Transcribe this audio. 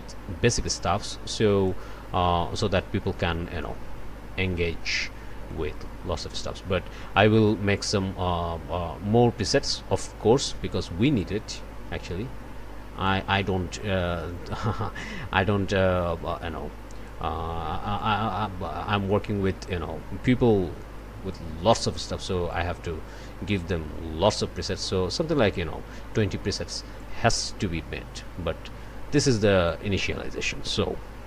basic stuffs, so that people can engage with lots of stuff. But I will make some more presets, of course, because we need it actually. I don't I'm working with people with lots of stuff, so I have to give them lots of presets. So something like 20 presets has to be made, but this is the initialization. So